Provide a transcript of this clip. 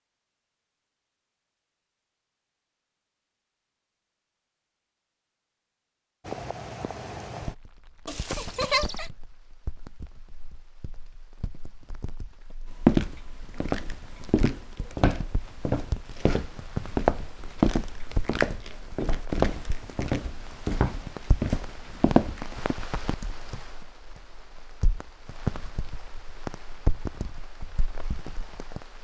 (no speech)